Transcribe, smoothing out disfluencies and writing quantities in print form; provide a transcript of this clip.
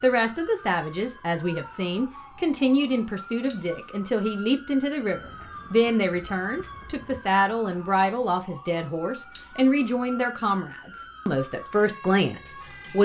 The rest of the savages, as we have seen, continued in pursuit of Dick until he leaped into the river. Then they returned, took the saddle and bridle off his dead horse, and rejoined their comrades. Almost at first glance